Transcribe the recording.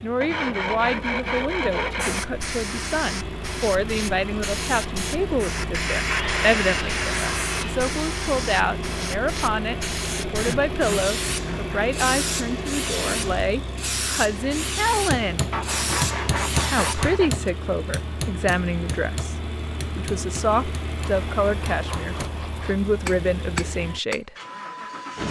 nor even the wide, beautiful window which had been cut toward the sun, or the inviting little couch and table which stood there, evidently for her. The sofa was pulled out, and there upon it, supported by pillows, her bright eyes turned to the door, lay Cousin Helen! "How pretty," said Clover, examining the dress, which was a soft, dove-colored cashmere, trimmed with ribbon of the same shade.